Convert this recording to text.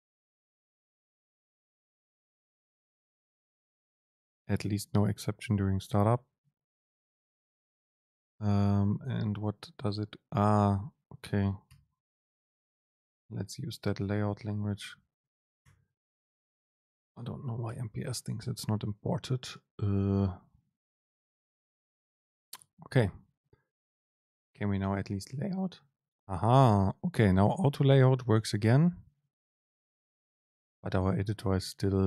At least no exception during startup. And what does it? Okay. Let's use that layout language. I don't know why MPS thinks it's not imported. Okay. Can we now at least layout? Aha. Okay, now auto layout works again. But our editor is still